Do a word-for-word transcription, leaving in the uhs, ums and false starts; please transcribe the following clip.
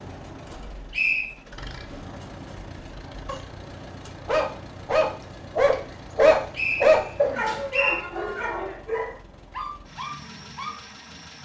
(no speech)